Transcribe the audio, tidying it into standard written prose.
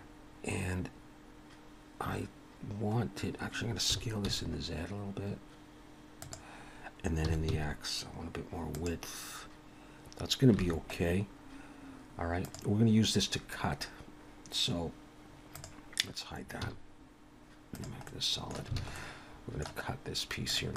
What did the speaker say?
And I wanted, actually I'm going to scale this in the Z a little bit. And then in the X, I want a bit more width. That's going to be okay. All right, we're going to use this to cut. So let's hide that. Make this solid. We're going to cut this piece here